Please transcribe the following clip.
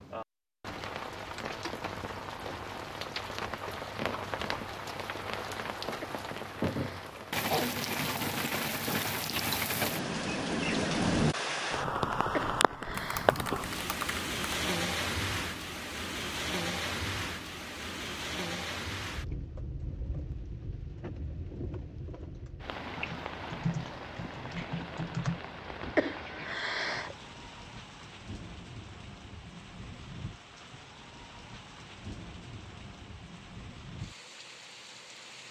(no speech)